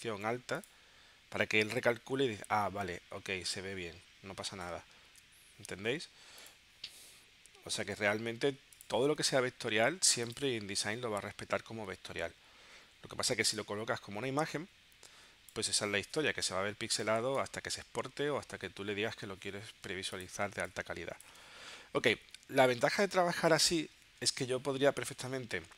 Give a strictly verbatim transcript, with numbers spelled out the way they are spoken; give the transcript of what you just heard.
en alta para que él recalcule y dice, ah, vale, ok, se ve bien, no pasa nada. ¿Entendéis? O sea que realmente todo lo que sea vectorial siempre InDesign lo va a respetar como vectorial. Lo que pasa es que si lo colocas como una imagen, pues esa es la historia, que se va a ver pixelado hasta que se exporte o hasta que tú le digas que lo quieres previsualizar de alta calidad. Ok, la ventaja de trabajar así es que yo podría perfectamente